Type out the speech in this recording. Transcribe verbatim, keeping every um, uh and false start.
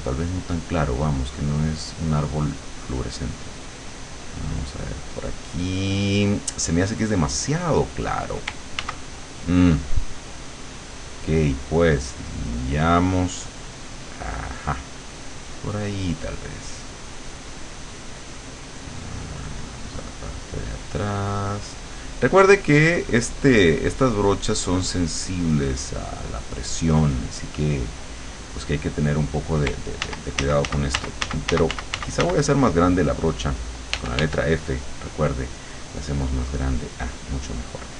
tal vez no tan claro, vamos, que no es un árbol fluorescente. Vamos a ver, por aquí se me hace que es demasiado claro. mm. Ok, pues digamos, ajá, por ahí tal vez. Vamos a la parte de atrás. Recuerde que este, estas brochas son sensibles a la presión, así que pues que hay que tener un poco de, de, de cuidado con esto. Pero quizá voy a hacer más grande la brocha con la letra F. Recuerde, la hacemos más grande, ah, mucho mejor.